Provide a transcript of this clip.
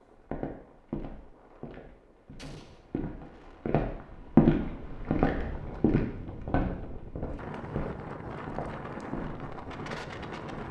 (no speech)